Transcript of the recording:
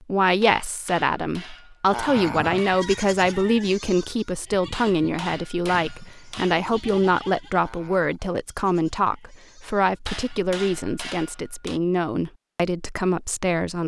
Why, yes, said Adam. I'll tell you what I know, because I believe you can keep a still tongue in your head if you like, and I hope you'll not let drop a word till it's common talk, for I've particular reasons against its being known. I decided to come upstairs on